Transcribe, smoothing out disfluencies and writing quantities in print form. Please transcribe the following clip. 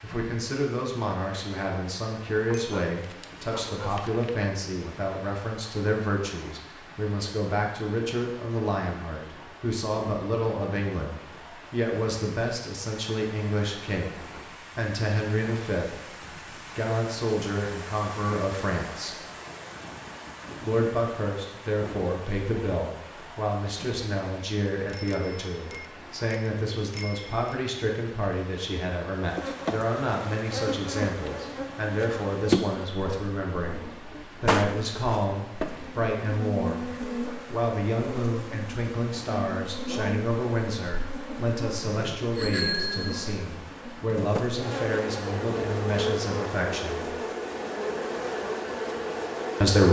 If we consider those monarchs who have in some curious way touched the popular fancy without reference to their virtues, we must go back to Richard of the Lion Heart, who saw but little of England, yet was the best essentially English king, and to Henry V, gallant soldier and conqueror of France. Lord Buckhurst, therefore, paid the bill, while Mistress Nell jeered at the other two, saying that this was the most poverty-stricken party that she had ever met. There are not many such examples, and therefore this one is worth remembering. The night was calm, bright and warm, while the young moon and twinkling stars, shining over Windsor, lent a celestial radiance to the scene, where lovers and fairies mingled in the meshes of affection. As their